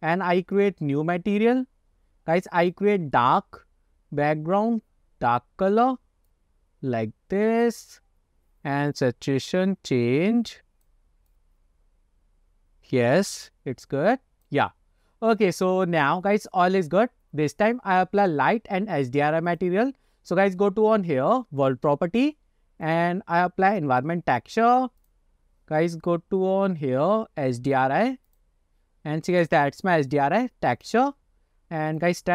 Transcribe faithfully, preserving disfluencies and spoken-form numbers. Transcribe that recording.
and I create new material. Guys, I create dark background, dark color like this, and saturation change. Yes, it's good. Yeah. Okay, so now guys, all is good. This time I apply light and H D R I material. So guys, go to on here, world property, and I apply environment texture. Guys, go to on here, H D R I, and see guys, that's my H D R I texture. And guys,